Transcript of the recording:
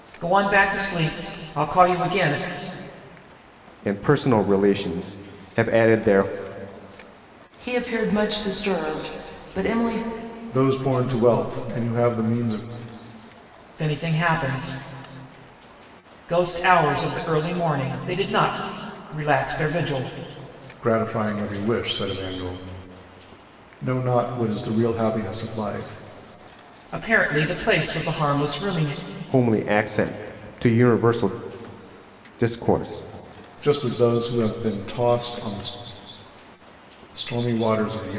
Go on back to sleep. I'll call you again. And personal relations have added their... He appeared much disturbed, but Emily... Those born to wealth and who have the means of... If anything happens... Ghost hours of the early morning, they did not relax their vigil. Gratifying every wish, said Emmanuel. Know not what is the real happiness of life. Apparently the place was a harmless rooming. Homely accent to universal discourse. Just as those who have been tossed on the stormy waters of the